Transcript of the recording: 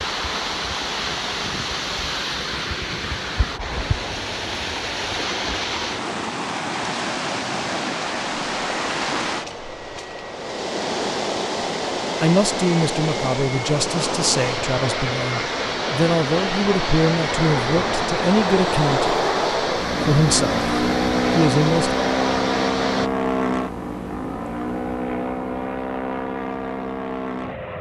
I must do Mr. Micawber the justice to say, Traddles began, that although he would appear not to have looked to any good account for himself, he is almost...